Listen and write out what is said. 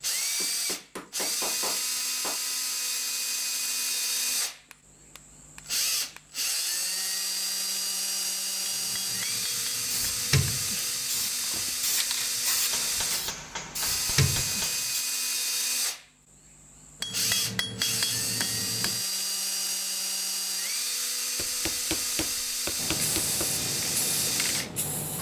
(no speech)